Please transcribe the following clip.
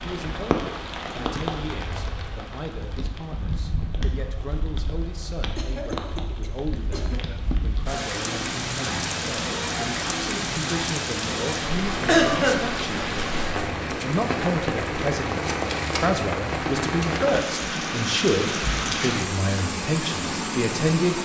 He is an older by 10 years than either of his partners, but yet Grundle's eldest son, Abram, was older than either when Cradwell announced his plans to sell. For the absolute condition of the law communicated in statute was not appointed as president. Cradwell was to be the first, and should, according to my own intentions, be attended